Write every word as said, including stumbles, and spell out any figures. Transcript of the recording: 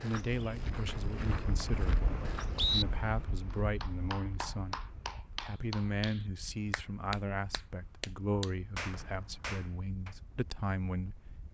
In the daylight the bushes were inconsiderate, and the path was bright in the morning sun. Happy the man who sees from either aspect the glory of these outspread wings. What a time when